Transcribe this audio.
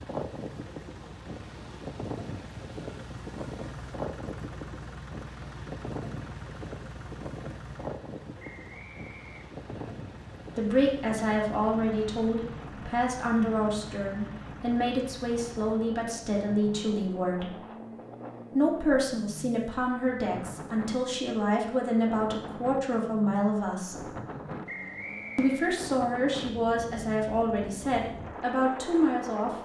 The brig, as I have already told, passed under our stern and made its way slowly but steadily to leeward. No person was seen upon her decks until she arrived within about a quarter of a mile of us. When we first saw her, she was, as I have already said, about 2 miles off,